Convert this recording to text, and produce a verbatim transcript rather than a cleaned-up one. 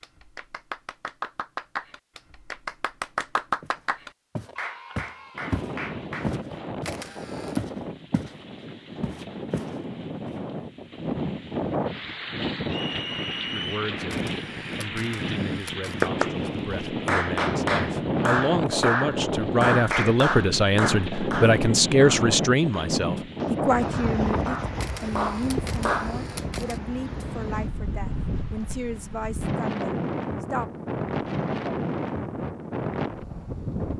I long so much to ride after the leopardess, I answered, that I can scarce restrain myself. Be quiet here, Newt, and my uniform mouth would have leaped for life or death when Tyr's voice thundered. Stop!